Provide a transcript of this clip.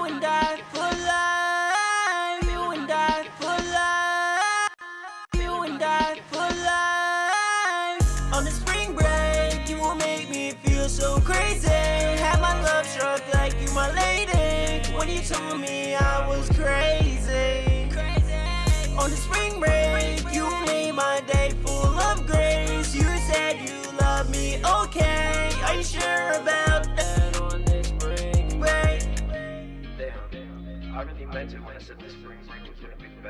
and I for life. You and I for life. You and I for life. On the spring break, you will make me feel so crazy. Have my love struck like you my lady. When you told me I was crazy. On the spring break, you made my day full of grace. You said you love me, okay. Are you sure about that? On this spring break, I really meant it when I said this spring break was gonna be better.